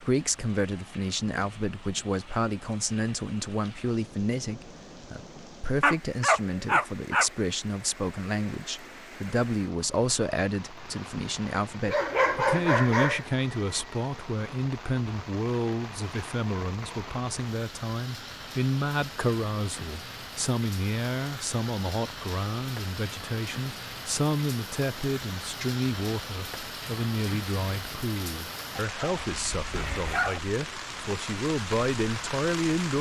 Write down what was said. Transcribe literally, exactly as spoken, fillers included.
Greeks converted the Phoenician alphabet, which was partly consonantal, into one purely phonetic, a perfect instrument for the expression of spoken language. The W was also added to the Phoenician alphabet. Occasionally she came to a spot where independent worlds of ephemerans were passing their time in mad carousal, some in the air, some on the hot ground and vegetation, some in the tepid and stringy water of a nearly dried pool. Her health is suffering from it, I hear, for she will bide entirely indoors.